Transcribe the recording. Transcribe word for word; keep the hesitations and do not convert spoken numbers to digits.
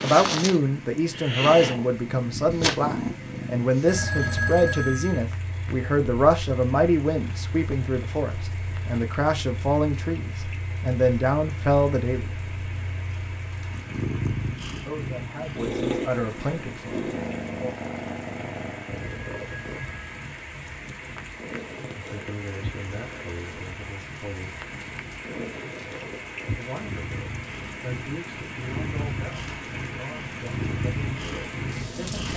About noon the eastern horizon would become suddenly black, and when this had spread to the zenith we heard the rush of a mighty wind sweeping through the forest, and the crash of falling trees, and then down fell the deluge. Those that have voices utter a plaintive song. Zeg hem dat je nagehoord hebt, dat was gewoon wonderful. Like we, we all know about God, God, God is good. Different